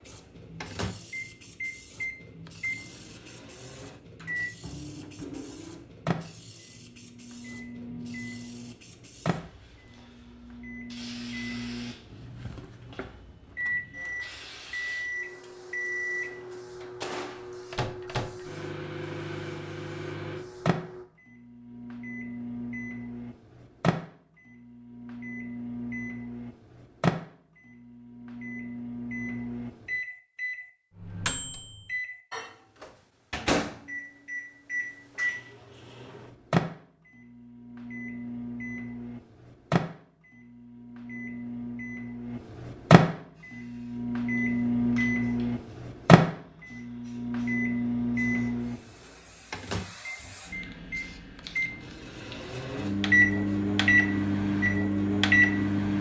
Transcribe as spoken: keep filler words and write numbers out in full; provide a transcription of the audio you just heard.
(no speech)